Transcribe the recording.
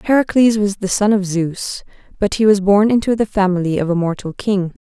Heracles was the son of Zeus, but he was born into the family of a mortal king.